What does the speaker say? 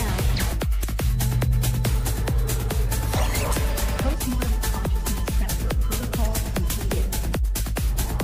(no speech)